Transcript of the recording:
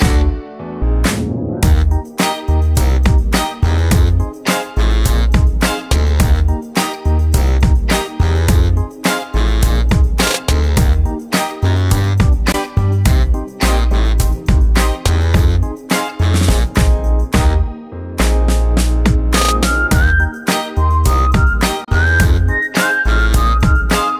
(no speech)